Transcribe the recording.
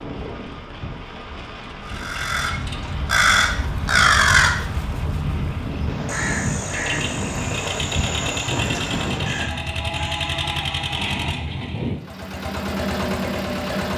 (no speech)